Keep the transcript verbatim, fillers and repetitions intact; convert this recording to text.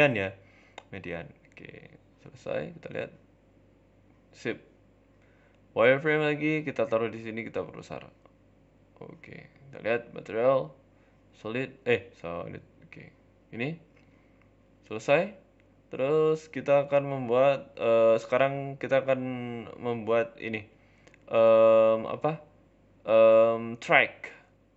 ya, median. Oke, selesai. Kita lihat. Sip. Wireframe lagi kita taruh di sini, kita besar. Oke, kita lihat material solid, eh solid. Oke, ini selesai. Terus kita akan membuat uh, sekarang kita akan membuat ini um, apa um, track.